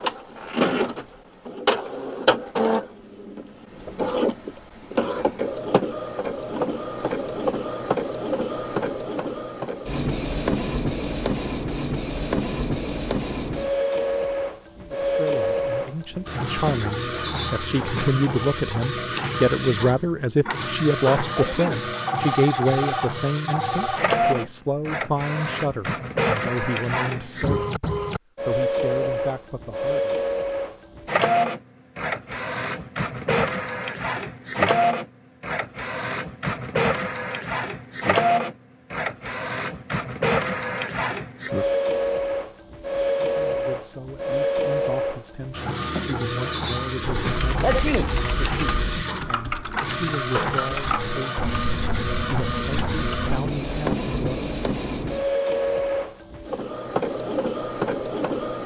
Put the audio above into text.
And charming as she continued to look at him, yet it was rather as if she had lost the thread. She gave way at the same instant to a slow, fine shudder, and though he remained certain, though he stared in fact but the harder, would so at least ease off his tension. He was once more with his companion. That's you! And he will withdraw his he had slightly down his hat and gloves.